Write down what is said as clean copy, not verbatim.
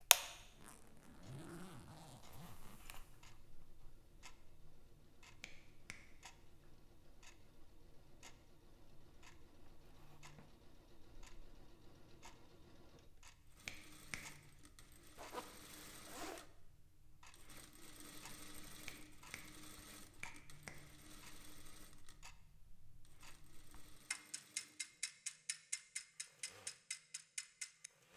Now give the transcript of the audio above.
(no speech)